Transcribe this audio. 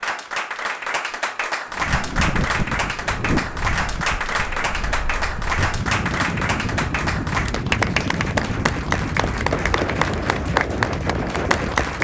(no speech)